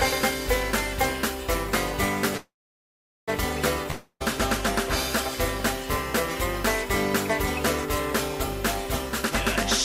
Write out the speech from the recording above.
(no speech)